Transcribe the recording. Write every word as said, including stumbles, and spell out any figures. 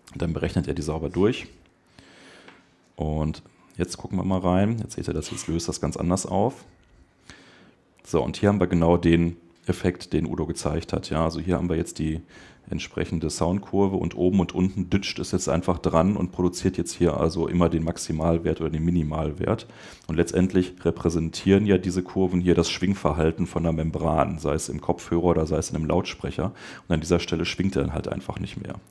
Dann berechnet er die sauber durch. Und jetzt gucken wir mal rein. Jetzt seht ihr, das jetzt löst das ganz anders auf. So, und hier haben wir genau den Effekt, den Udo gezeigt hat. Ja, also hier haben wir jetzt die entsprechende Soundkurve und oben und unten ditcht es jetzt einfach dran und produziert jetzt hier also immer den Maximalwert oder den Minimalwert. Und letztendlich repräsentieren ja diese Kurven hier das Schwingverhalten von der Membran, sei es im Kopfhörer oder sei es in einem Lautsprecher. Und an dieser Stelle schwingt er dann halt einfach nicht mehr.